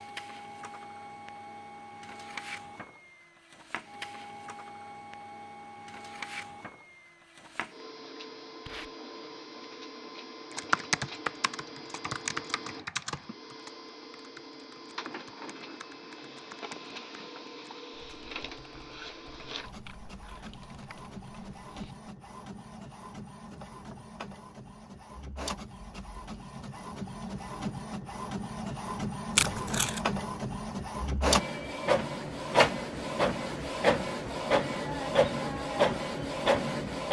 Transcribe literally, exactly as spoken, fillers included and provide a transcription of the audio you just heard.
(no speech)